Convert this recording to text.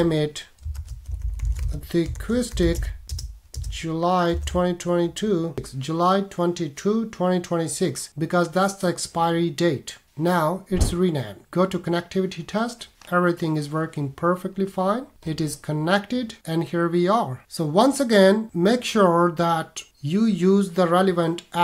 Climate, the acoustic, July 2022, July 22, 2026, because that's the expiry date. Now it's renamed. Go to connectivity test. Everything is working perfectly fine. It is connected and here we are. So once again, make sure that you use the relevant app.